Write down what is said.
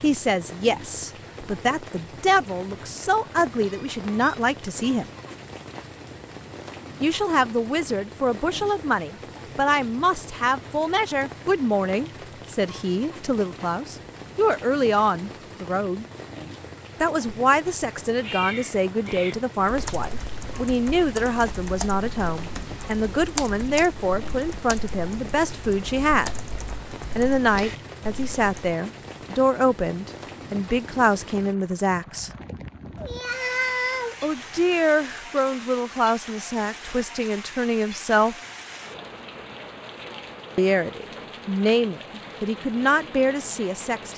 He says yes, but that the devil looks so ugly that we should not like to see him. You shall have the wizard for a bushel of money, but I must have full measure." "Good morning," said he to Little Claus. "You are early on the road." That was why the sexton had gone to say good day to the farmer's wife, when he knew that her husband was not at home, and the good woman therefore put in front of him the best food she had. And in the night, as he sat there, the door opened, and Big Klaus came in with his axe. "Meow! Oh dear!" groaned Little Klaus in the sack, twisting and turning himself. Namely, that he could not bear to see a sexton